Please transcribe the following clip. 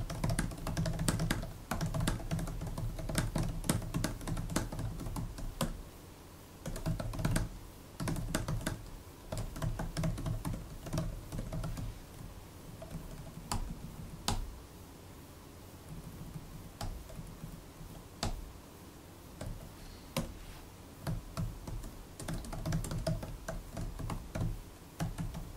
(no speech)